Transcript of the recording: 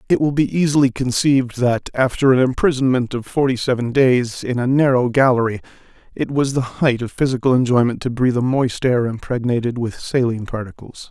It will be easily conceived that, after an imprisonment of 47 days in a narrow gallery, it was the height of physical enjoyment to breathe a moist air impregnated with saline particles.